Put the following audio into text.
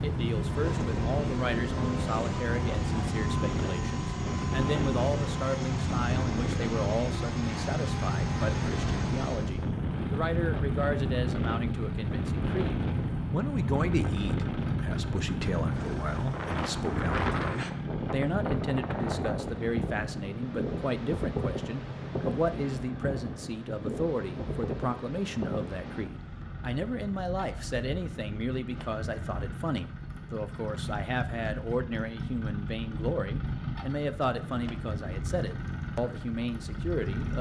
It deals first with all the writer's own solitary and sincere speculations, and then with all the startling style in which they were all suddenly satisfied by the Christian theology. The writer regards it as amounting to a convincing creed. "When are we going to eat?" asked Bushytail after a while, and he spoke out loud. They are not intended to discuss the very fascinating but quite different question of what is the present seat of authority for the proclamation of that creed. I never in my life said anything merely because I thought it funny, though of course I have had ordinary human vainglory, and may have thought it funny because I had said it. All the humane security